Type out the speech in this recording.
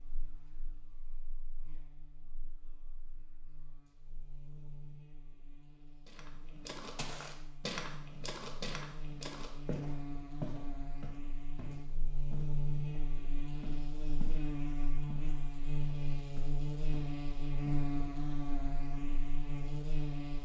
(no speech)